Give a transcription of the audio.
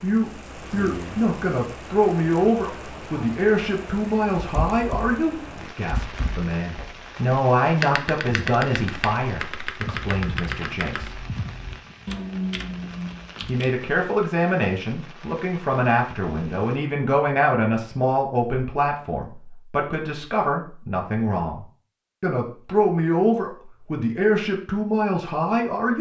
You're not gonna throw me over with the airship 2 miles high, are you? Gasped the man. No, I knocked up his gun as he fired, explained Mr. Jenks. He made a careful examination, looking from an after window and even going out on a small open platform, but could discover nothing wrong. Gonna throw me over with the airship 2 miles high, are you?